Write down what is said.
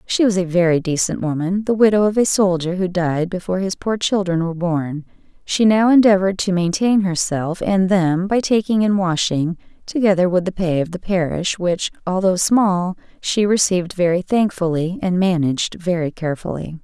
She was a very decent woman, the widow of a soldier who died before his poor children were born. She now endeavored to maintain herself and them by taking in washing, together with the pay of the parish, which, although small, she received very thankfully and managed very carefully.